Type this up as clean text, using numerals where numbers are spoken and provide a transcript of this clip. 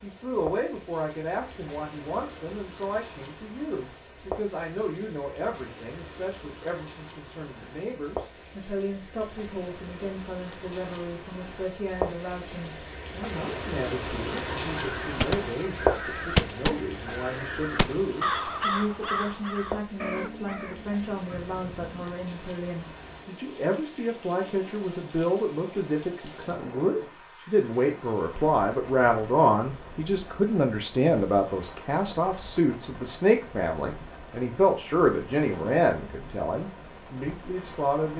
He flew away before I could ask him why he wants them, and so I came to you, because I know you know everything, especially everything concerning your neighbors. Napoleon stopped his horse and again fell into the reverie from which Berthier had aroused him. Why not, Majesty? He can see no danger. This is no reason why he shouldn't move. The news that the Russians were attacking the left flank of the French army aroused that horror in Napoleon. Did you ever see a flycatcher with a bill that looked as if it could cut wood? She didn't wait for a reply, but rattled on. He just couldn't understand about those cast-off suits of the snake family, and he felt sure that Jenny Wren could tell him. Neatly spotted,